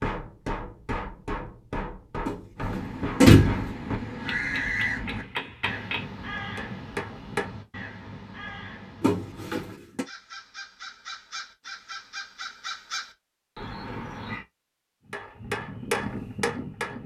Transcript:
(no speech)